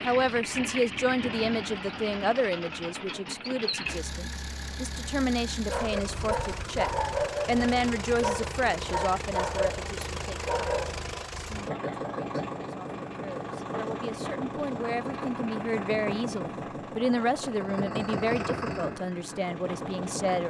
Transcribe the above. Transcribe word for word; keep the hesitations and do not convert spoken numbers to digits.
However, since he has joined to the image of the thing other images which exclude its existence, this determination to pain is forced to check, and the man rejoices afresh as often as the repetition takes place. There will be a certain point where everything can be heard very easily, but in the rest of the room it may be very difficult to understand what is being said or